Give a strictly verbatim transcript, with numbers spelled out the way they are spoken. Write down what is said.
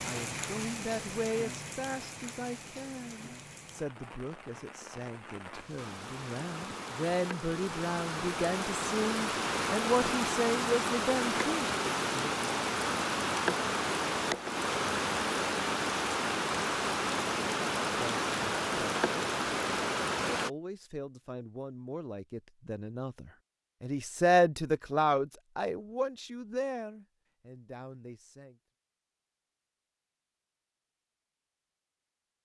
I am going that way as fast as I can, said the brook as it sank and turned around. Then Birdie Brown began to sing, and what he sang was the very thing. Always failed to find one more like it than another. And he said to the clouds, I want you there. And down they sank.